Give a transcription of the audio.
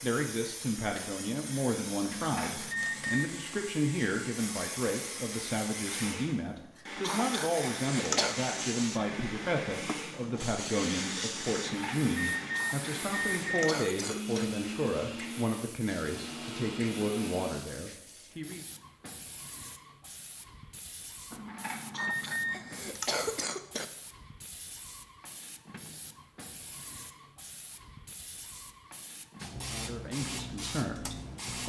There exists in Patagonia more than one tribe, and the description here given by Drake of the savages whom he met does not at all resemble that given by Peter Bethe of the Patagonians of Port St. Jean, after stopping 4 days at Fuerteventura, one of the Canaries, to take in wood and water there. He reads. Of anxious concern.